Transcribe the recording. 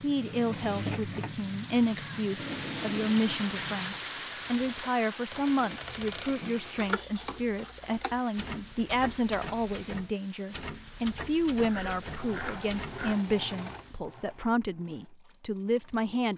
plead ill health with the king in excuse of your mission to France, and retire for some months to recruit your strength and spirits at Allington. The absent are always in danger, and few women are proof against ambition. Impulse that prompted me to lift my hand